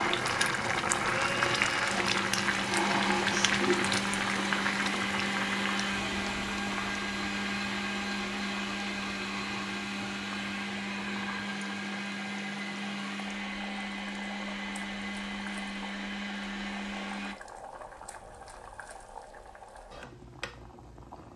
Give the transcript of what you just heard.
(no speech)